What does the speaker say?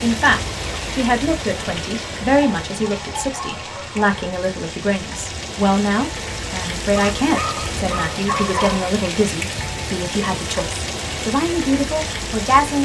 In fact, he had looked at 20 very much as he looked at 60, lacking a little of the grayness. "Well now, I'm afraid I can't," said Matthew, who was getting a little dizzy, see if he had the choice. "Divinely beautiful or dazzling